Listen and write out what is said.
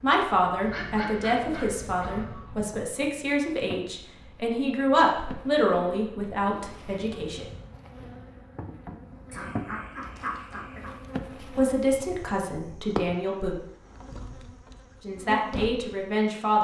My father, at the death of his father, was but 6 years of age, and he grew up, literally, without education. Was a distant cousin to Daniel Boone. Since that day to revenge father